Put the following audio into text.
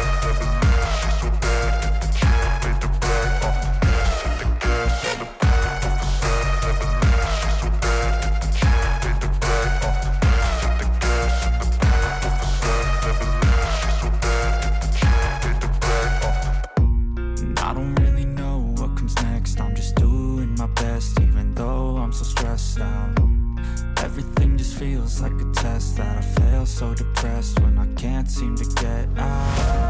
Everything just feels like a test that I fail, so depressed when I can't seem to get out.